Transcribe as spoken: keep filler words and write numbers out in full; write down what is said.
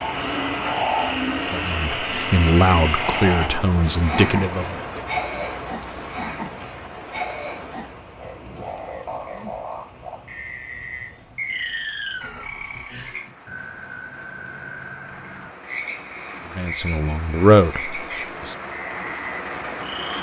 And in loud, clear tones indicative of advancing along the road.